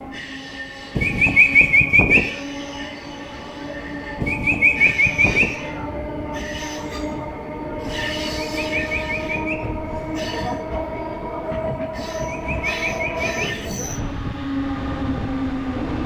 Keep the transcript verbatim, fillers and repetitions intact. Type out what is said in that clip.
(no speech)